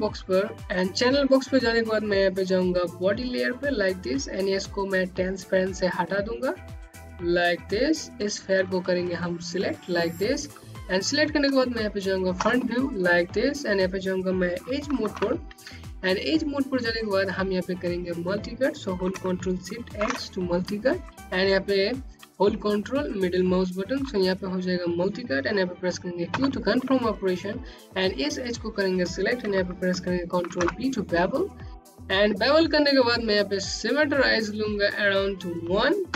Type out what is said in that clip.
Box पर and channel box पर जाने के बाद मैं यहाँ पे जाऊंगा बॉडी लेयर पे लाइक दिस एंड इसको मैं ट्रांसपेरेंट से हटा दूंगा लाइक दिस। इस फेयर को करेंगे हम select like this and select करने के बाद मैं यहाँ पे जाऊंगा front view like this and यहाँ पे जाऊंगा मैं एज मोड पर एंड एज मोड पर जाने के बाद हम यहाँ पे करेंगे multi cut. So hold control shift x to multi cut and यहाँ पे hold control middle mouse button. सो यहाँ पे हो जाएगा मल्टी कट एंड यहाँ पे प्रेस करेंगे Q to confirm operation and इस एज को करेंगे सिलेक्ट एंड यहाँ पे प्रेस करेंगे control P to bevel and bevel करने के बाद मैं यहाँ पे सिमेट्राइज लूंगा अराउंड टू 1